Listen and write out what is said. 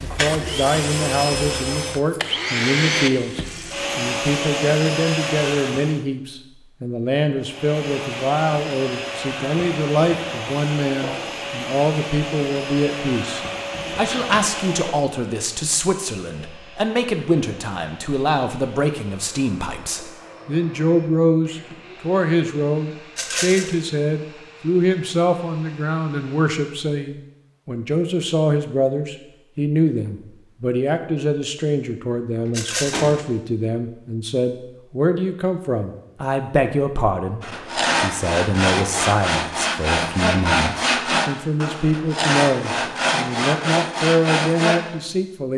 The frogs died in the houses, in the courts, and in the fields. And the people gathered them together in many heaps. And the land was filled with a vile odor. Seek only the life of one man, and all the people will be at peace. I shall ask you to alter this to Switzerland, and make it winter time to allow for the breaking of steam pipes. Then Job rose, tore his robe, shaved his head, threw himself on the ground and worshipped, saying, When Joseph saw his brothers, he knew them, but he acted as a stranger toward them and spoke harshly to them and said, Where do you come from? I beg your pardon, he said, and there was silence for a few moments. And from his people to know, and let not fall again act deceitfully,